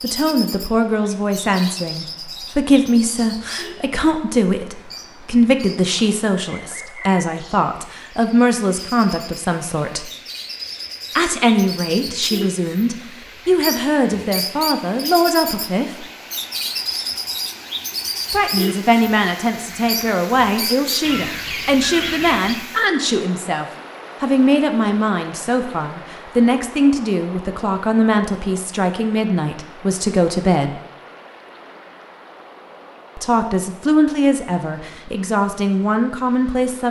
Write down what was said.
the tone of the poor girl's voice answering, "Forgive me, sir, I can't do it," convicted the she-socialist, as I thought, of merciless conduct of some sort. "At any rate," she resumed, "you have heard of their father, Lord Uppercliff?" "Threatens if any man attempts to take her away, he'll shoot her, and shoot the man, and shoot himself." Having made up my mind so far, the next thing to do, with the clock on the mantelpiece striking midnight, was to go to bed. Talked as fluently as ever, exhausting one commonplace subject